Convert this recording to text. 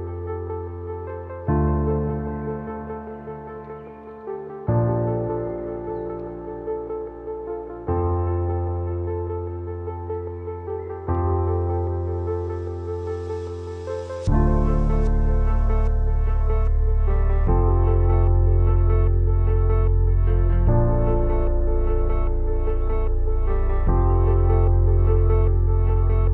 (no speech)